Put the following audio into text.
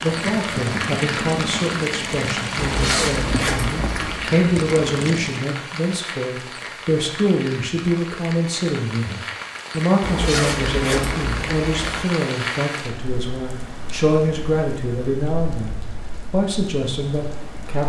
Look after having quite a certain expression came to the resolution that thenceforth their schoolroom should be the common sitting room. The Marquess remembers it all and is thoroughly thankful to his wife, showing his gratitude every now and then, by suggesting that